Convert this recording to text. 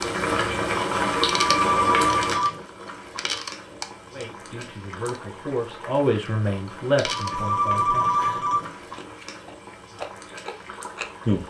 Weight due to the vertical force always remains less than 25 pounds.